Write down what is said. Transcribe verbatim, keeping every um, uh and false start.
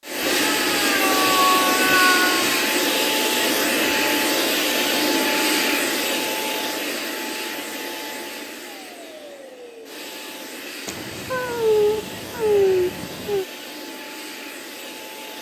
(no speech)